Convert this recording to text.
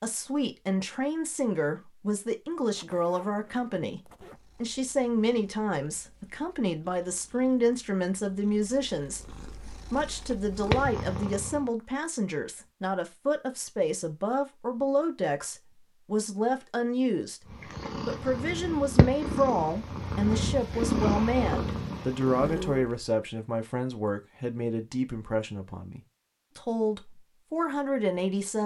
A sweet and trained singer was the English girl of our company, and she sang many times, accompanied by the stringed instruments of the musicians, much to the delight of the assembled passengers. Not a foot of space above or below decks was left unused, but provision was made for all, and the ship was well manned. The derogatory reception of my friend's work had made a deep impression upon me. Told 487